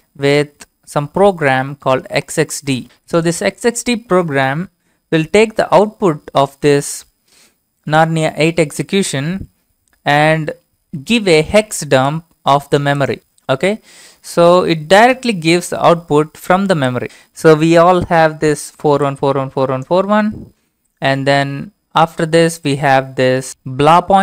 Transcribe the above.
with some program called XXD. So this XXD program will take the output of this Narnia 8 execution and give a hex dump of the memory. Okay, so it directly gives the output from the memory. So we all have this 41414141, and then after this we have this blah point.